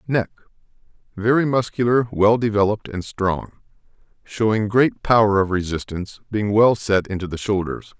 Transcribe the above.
Neck. Very muscular, well-developed, and strong, showing great power of resistance, being well set into the shoulders.